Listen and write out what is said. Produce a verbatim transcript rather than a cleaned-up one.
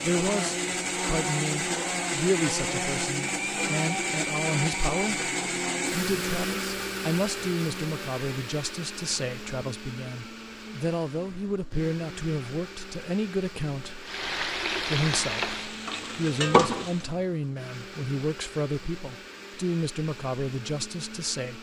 There was, pardon me, really such a person, and at all in his power, he did Traddles. I must do Mister Micawber the justice to say, Traddles began, that although he would appear not to have worked to any good account for himself, he is a most untiring man when he works for other people. Do Mister Micawber the justice to say,